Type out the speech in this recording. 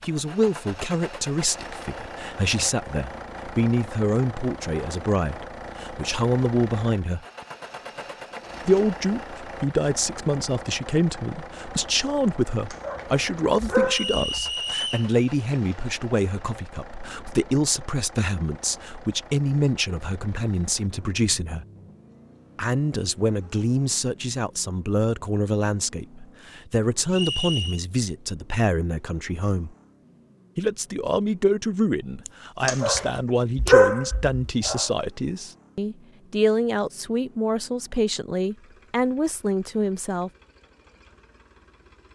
She was a willful, characteristic figure as she sat there, beneath her own portrait as a bride, which hung on the wall behind her. The old Duke, who died 6 months after she came to me, was charmed with her. I should rather think she does. And Lady Henry pushed away her coffee cup with the ill-suppressed vehemence which any mention of her companion seemed to produce in her. And as when a gleam searches out some blurred corner of a landscape, there returned upon him his visit to the pair in their country home. He lets the army go to ruin, I understand, while he joins Dante societies. Dealing out sweet morsels patiently and whistling to himself.